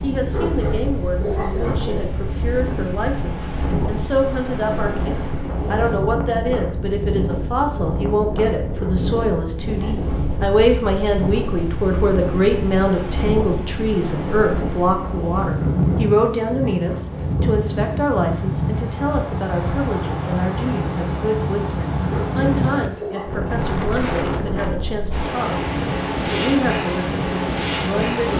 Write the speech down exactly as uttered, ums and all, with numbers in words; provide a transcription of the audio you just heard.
He had seen the game warden from whom she had procured her license, and so hunted up our camp. I don't know what that is, but if it is a fossil, he won't get it, for the soil is too deep. I waved my hand weakly toward where the great mound of tangled trees and earth blocked the water. He rode down to meet us, to inspect our license, and to tell us about our privileges and our duties as good woodsmen. Fine times if Professor Blundell could have a chance to talk, but we have to listen to him, run the